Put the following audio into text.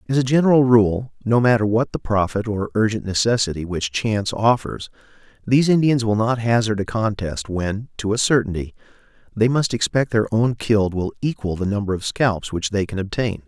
As a general rule, no matter what the profit or urgent necessity which chance offers, these Indians will not hazard a contest when, to a certainty, they must expect their own killed will equal the number of scalps which they can obtain.